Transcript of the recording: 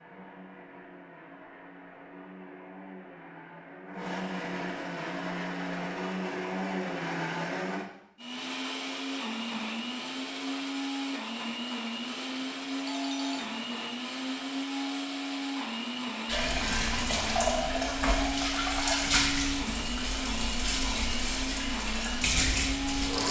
(no speech)